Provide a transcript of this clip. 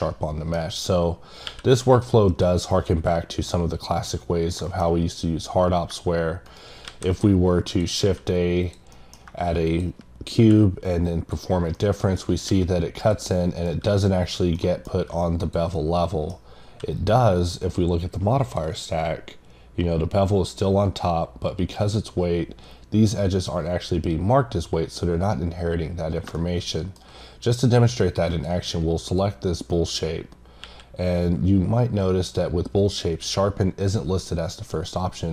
sharp on the mesh. So this workflow does harken back to some of the classic ways of how we used to use hard ops, where if we were to shift A at a cube and then perform a difference, we see that it cuts in and it doesn't actually get put on the bevel level. It does if we look at the modifier stack. You know, the bevel is still on top, but because it's weight, these edges aren't actually being marked as weight, so they're not inheriting that information. Just to demonstrate that in action, we'll select this bowl shape. And you might notice that with bowl shapes, sharpen isn't listed as the first option.